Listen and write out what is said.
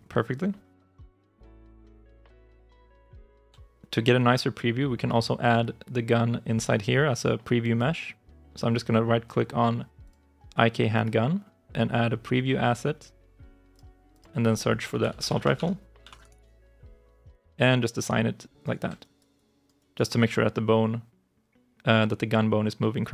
perfectly. To get a nicer preview, we can also add the gun inside here as a preview mesh. So I'm just going to right click on IK handgun and add a preview asset, and then search for the assault rifle and just assign it like that, just to make sure that the bone, that the gun bone is moving correctly.